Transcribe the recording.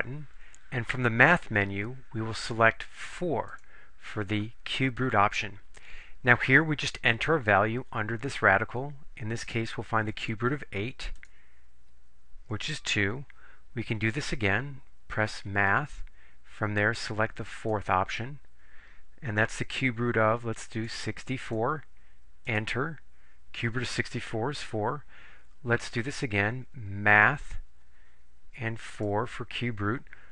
and from the Math menu we will select 4 for the cube root option. Now here we just enter a value under this radical. In this case we'll find the cube root of 8, which is 2. We can do this again, press Math, from there select the 4th option, and that's the cube root of, let's do 64, enter. Cube root of 64 is 4. Let's do this again, Math, and 4 for cube root.